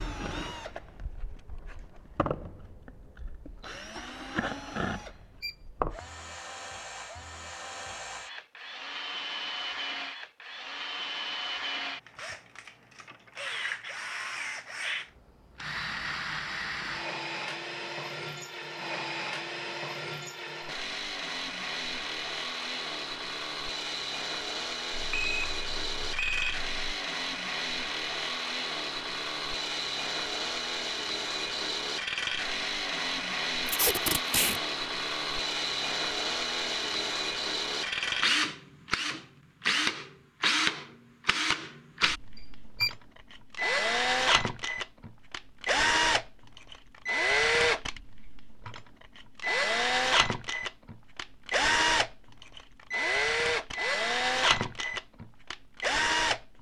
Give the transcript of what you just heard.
(no speech)